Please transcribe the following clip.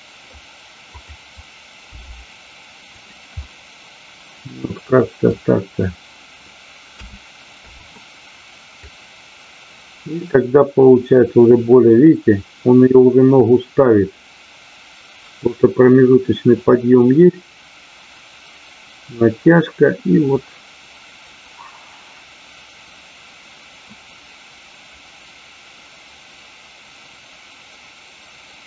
Так-то. И тогда получается уже более, видите, он ее уже ногу ставит. Вот промежуточный подъем есть. Натяжка и вот.